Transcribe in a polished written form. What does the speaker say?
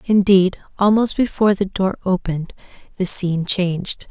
Indeed, almost before the door opened, the scene changed.